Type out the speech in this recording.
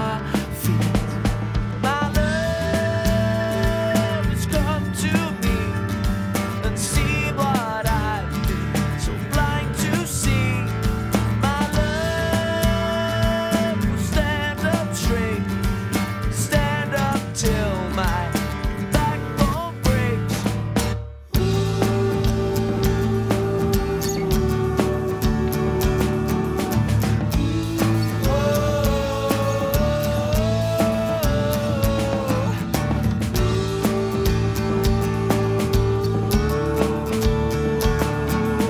(no speech)